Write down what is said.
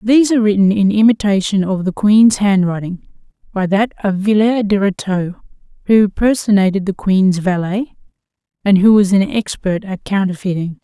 These are written in imitation of the Queen's handwriting, by that of Villers de Rétaux, who personated the Queen's valet, and who was an expert at counterfeiting.